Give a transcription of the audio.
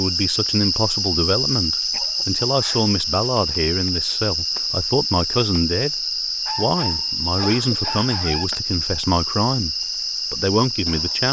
It would be such an impossible development. Until I saw Miss Ballard here in this cell, I thought my cousin dead. Why? My reason for coming here was to confess my crime. But they won't give me the chance.